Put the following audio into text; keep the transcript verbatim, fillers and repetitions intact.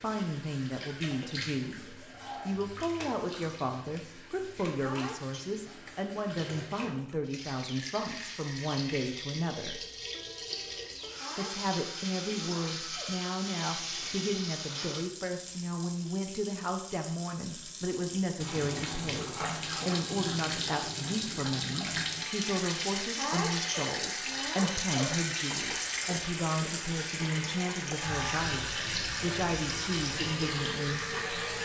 Final thing that will be to do. You will fall out with your father, look for your resources, and one doesn't find thirty thousand trunks from one day to another. Let's have it every word, now, now, beginning at the very first, you know, when you went to the house that morning, but it was necessary to pay. And in order not to ask me for money, she sold her horses and her soul, and pawned her jewels, and Poudon prepared to be enchanted with her advice, which I refused indignantly.